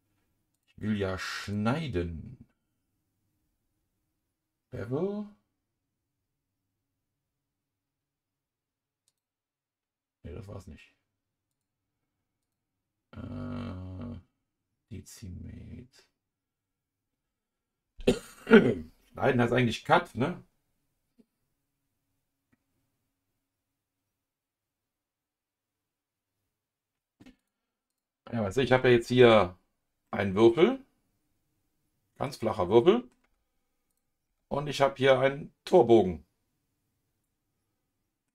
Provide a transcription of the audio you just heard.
Ich will ja schneiden. Bevel. Ne, das war's nicht. Decimate. Schneiden heißt eigentlich Cut, ne? Ja, weißt du, ich habe ja jetzt hier einen Würfel. Ganz flacher Würfel. Und ich habe hier einen Torbogen.